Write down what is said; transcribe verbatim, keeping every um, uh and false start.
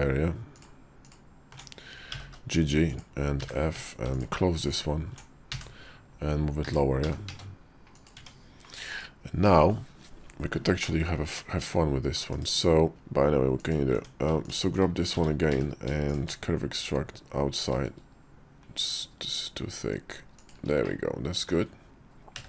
area. G G and F, and close this one and move it lower, yeah. And now we could actually have a, have fun with this one. So by the way, we can either um, so grab this one again and curve extract outside. It's just too thick. There we go. That's good.